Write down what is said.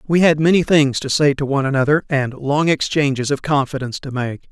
We had many things to say to one another and long exchanges of confidence to make.